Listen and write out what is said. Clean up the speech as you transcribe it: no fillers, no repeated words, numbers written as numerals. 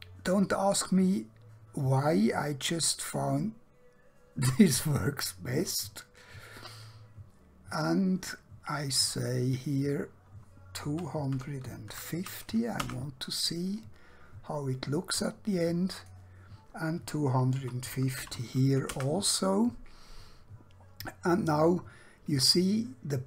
Don't ask me why, I just found this works best. And I say here 250, I want to see how it looks at the end, and 250 here also. And now you see the